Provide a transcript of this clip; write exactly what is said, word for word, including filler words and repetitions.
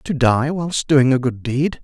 to die whilst doing a good deed.